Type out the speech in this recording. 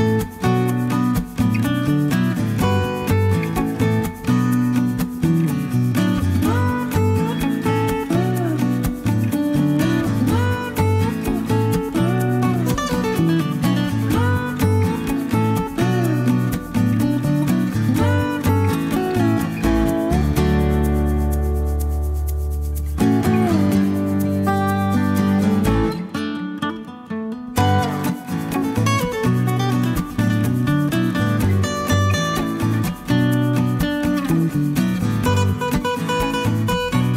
(no speech)